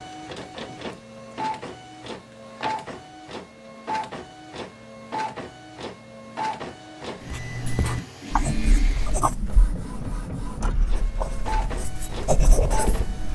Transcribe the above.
(no speech)